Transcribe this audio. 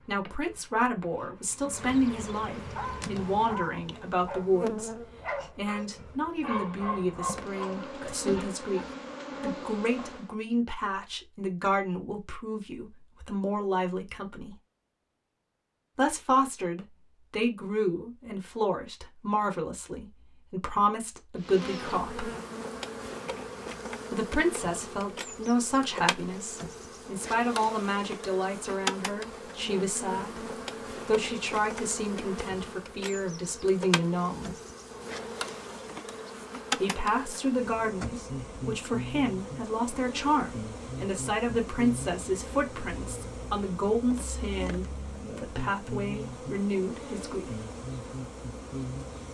Now Prince Ratibor was still spending his life in wandering about the woods, and not even the beauty of the spring could soothe his grief. The great green patch in the garden will prove you with a more lively company. Thus fostered, they grew and flourished marvelously, and promised a goodly crop. But the princess felt no such happiness. In spite of all the magic delights around her, she was sad, though she tried to seem content for fear of displeasing the gnome. He passed through the gardens, which for him had lost their charm, and the sight of the princess's footprints on the golden sand of the pathway renewed his grief.